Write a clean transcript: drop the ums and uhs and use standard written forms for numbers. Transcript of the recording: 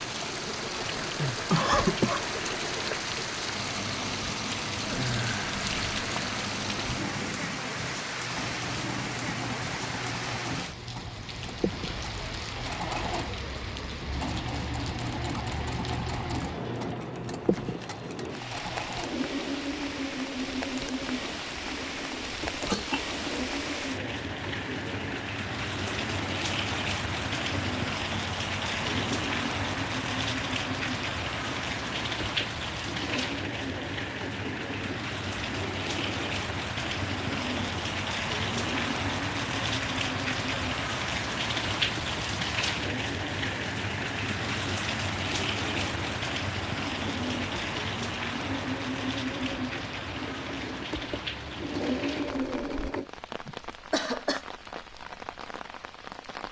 (no speech)